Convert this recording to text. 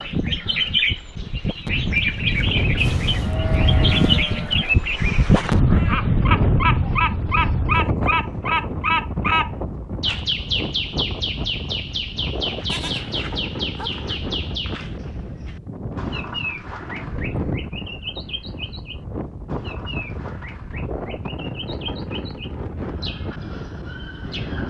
(no speech)